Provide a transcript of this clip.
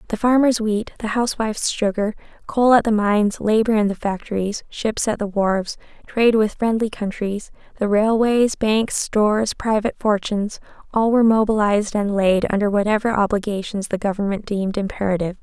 The farmer's wheat, the housewife's sugar, coal at the mines, labor in the factories, ships at the wharves, trade with friendly countries, the railways, banks, stores, private fortunes, all were mobilized and laid under whatever obligations the government deemed imperative.